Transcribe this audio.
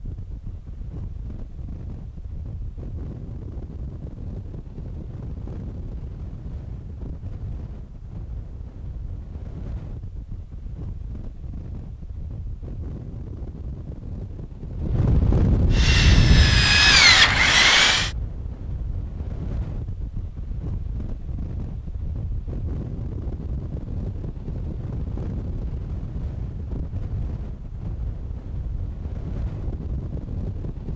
(no speech)